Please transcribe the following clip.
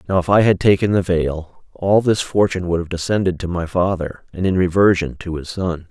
Now if I had taken the veil, all this fortune would have descended to my father, and in reversion to his son.